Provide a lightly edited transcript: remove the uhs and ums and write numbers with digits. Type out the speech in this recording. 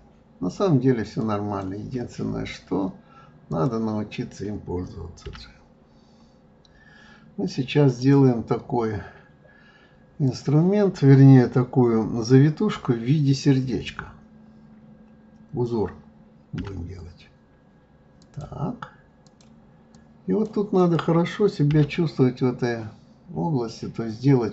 На самом деле все нормально. Единственное, что надо научиться им пользоваться. Мы сейчас сделаем такой инструмент, вернее такую завитушку в виде сердечка. Узор будем делать. Так. И вот тут надо хорошо себя чувствовать в этой области, то есть сделать